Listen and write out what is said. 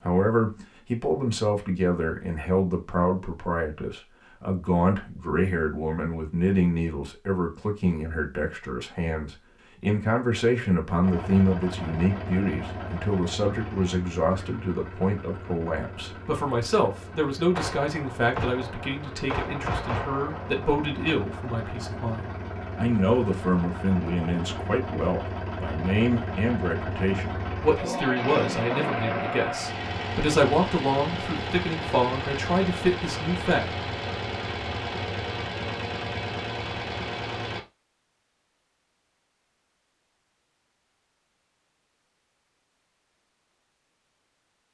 However, he pulled himself together and held the proud proprietress, a gaunt, gray-haired woman with knitting needles ever clicking in her dexterous hands, in conversation upon the theme of its unique beauties until the subject was exhausted to the point of collapse. But for myself, there was no disguising the fact that I was beginning to take an interest in her that boded ill for my peace of mind. I know the firm of Findlay & Ince quite well, by name and reputation. What his theory was, I had never been able to guess. But as I walked along through the thickening fog, I tried to fit this new fact.